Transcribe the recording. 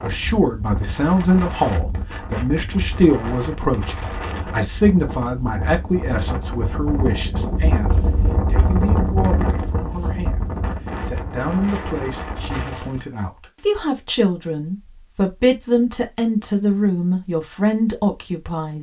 Assured by the sounds in the hall that Mr. Steele was approaching, I signified my acquiescence with her wishes, and, taking the embroidery from her hand, sat down in the place she had pointed out. If you have children, forbid them to enter the room your friend occupies.